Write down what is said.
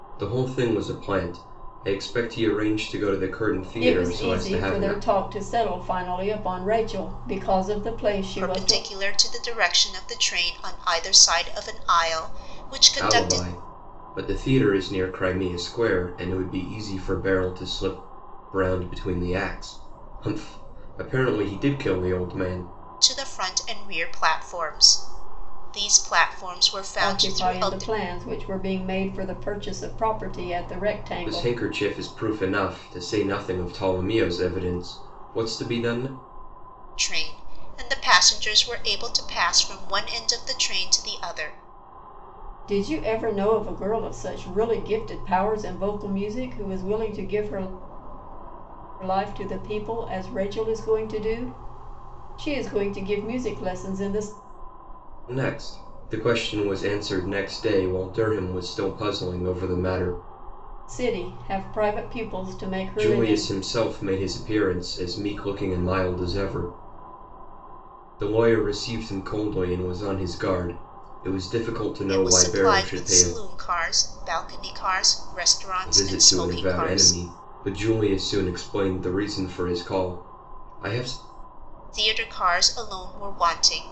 The whole thing was a plant. I expect he arranged to go to the Curtain Theater so as to have... It was easy for their talk to settle finally upon Rachel, because of the place she was... Perpendicular to the direction of the train on either side of an aisle, which conducted... Alibi. But the theater is near Crimea Square, and it would be easy for Beryl to slip round between the acts. Humph. Apparently he did kill the old man. To the front and rear platforms. These platforms were found occupying the plans which were being made for the purchase of property at the Rectangle. This handkerchief is proof enough, to say nothing of Tolomeo's evidence. What's to be done? Train, and the passengers were able to pass from one end of the train to the other. Did you ever know of a girl of such really gifted powers in vocal music who was willing to give her life to the people as Rachel is going to do? She is going to give music lessons in this... Next. The question was answered next day while Durham was still puzzling over the matter. City, have private pupils to make her Julius himself made his appearance, as meek-looking and mild as ever. The lawyer received him coldly and was on his guard. It was difficult to know why Beryl should pay saloon cars, balcony cars, restaurants, a visit to an avowed enemy, but Julius soon explained the reason for his call. Theater cars alone were wanting.